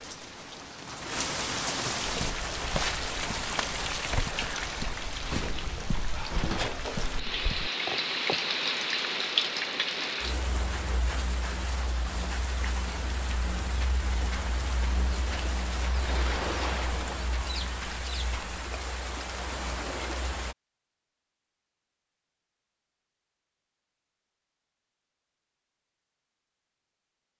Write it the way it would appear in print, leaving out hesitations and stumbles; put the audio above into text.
(no speech)